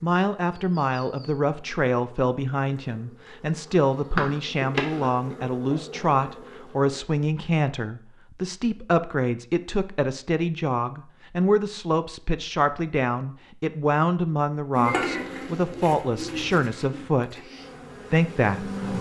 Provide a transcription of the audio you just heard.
Mile after mile of the rough trail fell behind him, and still the pony shambled along at a loose trot or a swinging canter. The steep upgrades it took at a steady jog, and where the slopes pitched sharply down, it wound among the rocks with a faultless sureness of foot. Think that.